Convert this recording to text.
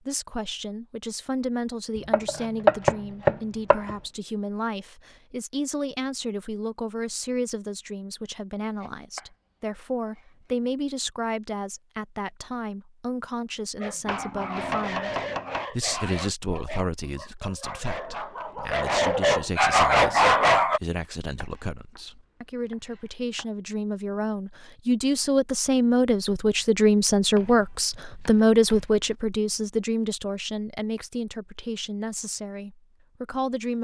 This question, which is fundamental to the understanding of the dream, indeed perhaps to human life, is easily answered if we look over a series of those dreams which have been analyzed. Therefore, they may be described as, at that time, unconscious in the sense above defined. This irresistible authority is a constant fact, and its judicious exercise is an accidental occurrence. Accurate interpretation of a dream of your own, you do so with the same motives with which the dream censor works, the motives with which it produces the dream distortion and makes the interpretation necessary. Recall the dream